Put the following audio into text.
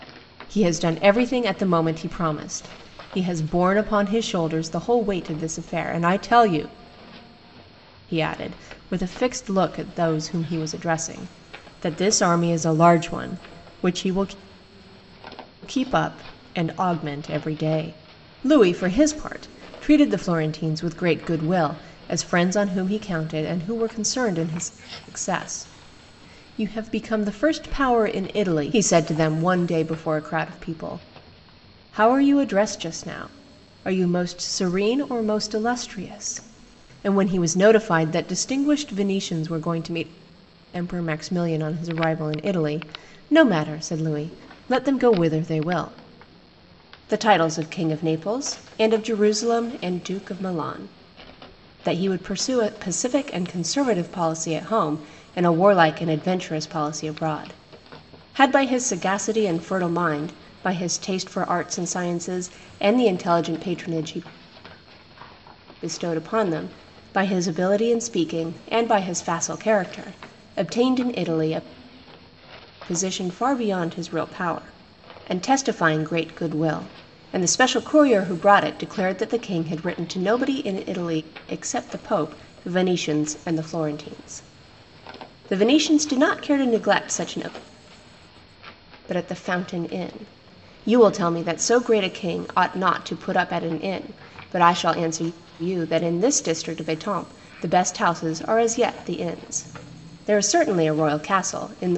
He has done everything at the moment he promised. He has borne upon his shoulders the whole weight of this affair, and I tell you," he added, with a fixed look at those whom he was addressing, "that this army is a large one, which he will keep up and augment every day." Louis, for his part, treated the Florentines with great goodwill, as friends on whom he counted and who were concerned in his success. "You have become the first power in Italy," he said to them one day before a crowd of people. "How are you addressed just now? Are you most serene or most illustrious?" And when he was notified that distinguished Venetians were going to meet Emperor Maximilian on his arrival in Italy, "No matter," said Louis, "let them go whither they will." The titles of King of Naples, and of Jerusalem and Duke of Milan. That he would pursue a pacific and conservative policy at home, and a warlike and adventurous policy abroad. Had by his sagacity and fertile mind, by his taste for arts and sciences, and the intelligent patronage he bestowed upon them, by his ability in speaking, and by his facile character, obtained in Italy a position far beyond his real power, and testifying great goodwill, and the special courier who brought it declared that the king had written to nobody in Italy except the Pope, the Venetians, and the Florentines. The Venetians did not care to neglect such an opening, but at the Fountain Inn. You will tell me that so great a king ought not to put up at an inn, but I shall answer you that in this district of Etampes the best houses are as yet the inns. There is certainly a royal castle in